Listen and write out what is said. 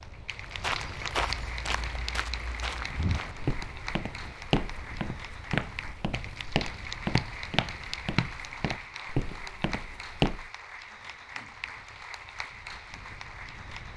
(no speech)